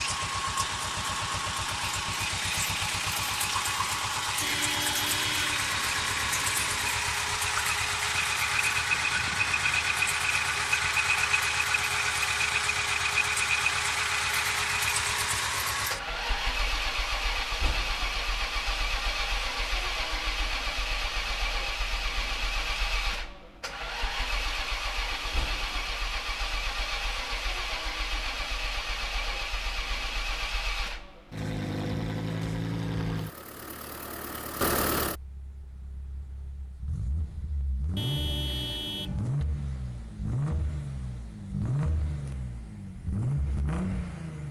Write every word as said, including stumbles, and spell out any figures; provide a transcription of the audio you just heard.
(no speech)